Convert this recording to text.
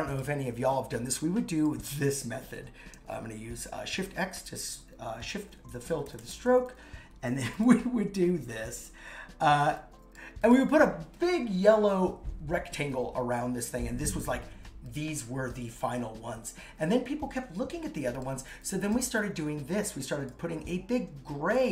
I don't know if any of y'all have done this. We would do this method. I'm going to use Shift X to shift the fill to the stroke, and then we would do this. And we would put a big yellow rectangle around this thing, and this was like, these were the final ones. And then people kept looking at the other ones, so then we started doing this. We started putting a big gray